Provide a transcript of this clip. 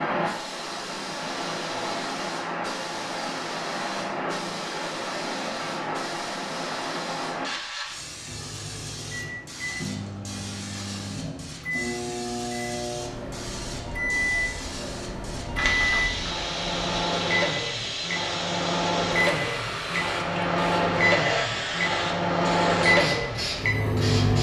(no speech)